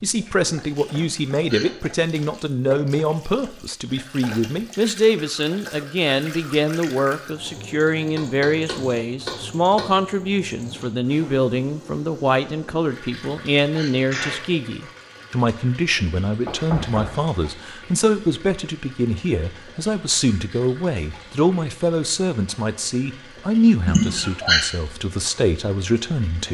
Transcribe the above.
You see presently what use he made of it, pretending not to know me on purpose, to be free with me. Miss Davison again began the work of securing in various ways small contributions for the new building from the white and colored people in and near Tuskegee. To my condition when I returned to my father's, and so it was better to begin here, as I was soon to go away, that all my fellow servants might see I knew how to suit myself to the state I was returning to.